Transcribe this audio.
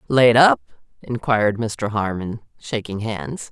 "Laid up?" inquired Mr. Harmon, shaking hands.